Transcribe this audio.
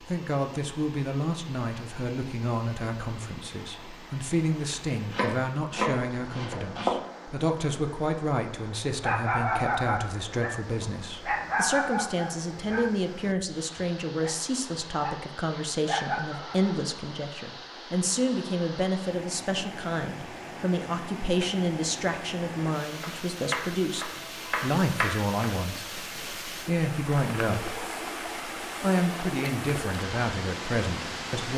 Thank God this will be the last night of her looking on at our conferences and feeling the sting of our not showing our confidence. The doctors were quite right to insist on her being kept out of this dreadful business. The circumstances attending the appearance of the stranger were a ceaseless topic of conversation and of endless conjecture, and soon became a benefit of a special kind from the occupation and distraction of mind which was thus produced. Life is all I want. Here he brightened up. I am pretty indifferent about it at present. Just